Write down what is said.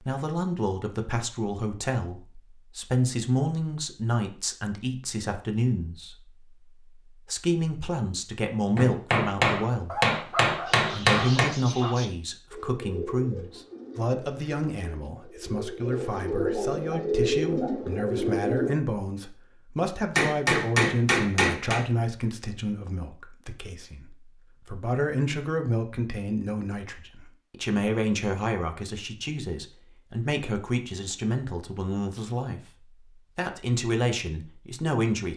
Now the landlord of the Pastoral Hotel spends his mornings, nights and eats his afternoons scheming plans to get more milk from out the well and 100 novel ways of cooking prunes. Blood of the young animal, its muscular fiber, cellular tissue, nervous matter, and bones must have derived their origins from the nitrogenized constituent of milk, the casein. For butter and sugar of milk contain no nitrogen. Nature may arrange her hierarchies as she chooses, and make her creatures instrumental to one another's life. That interrelation is no injury